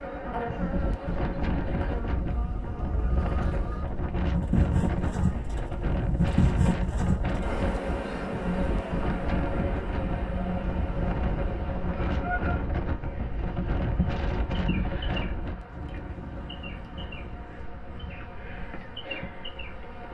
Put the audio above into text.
(no speech)